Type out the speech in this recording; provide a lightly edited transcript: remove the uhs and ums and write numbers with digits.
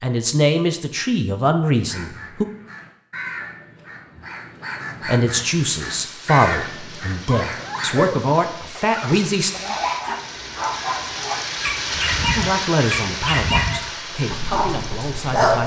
and its name is the tree of unreason, and its juices follow in death. This work of art, a fat, wheezy black letters on the paddle box, came puffing up alongside the title.